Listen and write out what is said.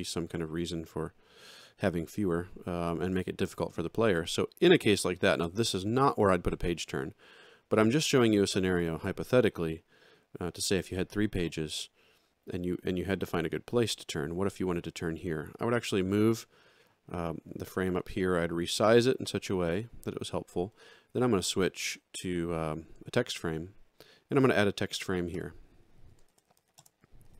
some kind of reason for having fewer and make it difficult for the player. So in a case like that, now this is not where I'd put a page turn, but I'm just showing you a scenario hypothetically to say if you had 3 pages and you had to find a good place to turn, what if you wanted to turn here? I would actually move the frame up here. I'd resize it in such a way that it was helpful. Then I'm going to switch to a text frame, and I'm going to add a text frame here.